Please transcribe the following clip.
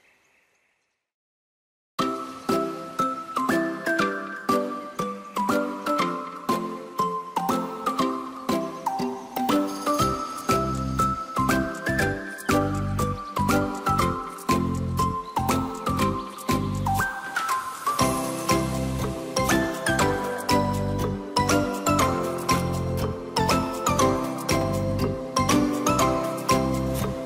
(no speech)